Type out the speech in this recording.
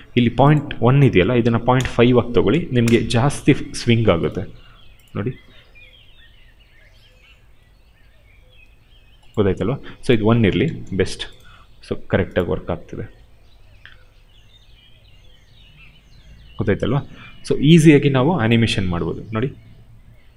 ಇಲ್ಲಿ 0.1 ಇದೆಯಲ್ಲ, ಇದನ್ನು 0.5 ಆಗಿ ತೊಗೊಳ್ಳಿ, ನಿಮಗೆ ಜಾಸ್ತಿ ಸ್ವಿಂಗ್ ಆಗುತ್ತೆ ನೋಡಿ, ಗೊತ್ತಾಯ್ತಲ್ವ. ಸೊ ಇದು 1 ಇರಲಿ ಬೆಸ್ಟ್. ಸೊ ಕರೆಕ್ಟಾಗಿ ವರ್ಕ್ ಆಗ್ತಿದೆ, ಗೊತ್ತಾಯ್ತಲ್ವ. ಸೊ ಈಸಿಯಾಗಿ ನಾವು ಆ್ಯನಿಮೇಷನ್ ಮಾಡ್ಬೋದು ನೋಡಿ.